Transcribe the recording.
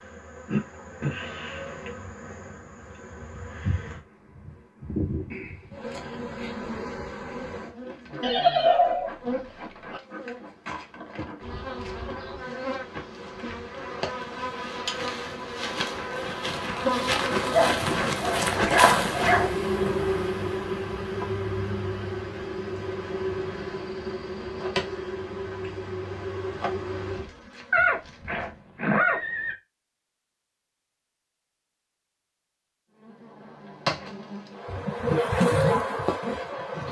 (no speech)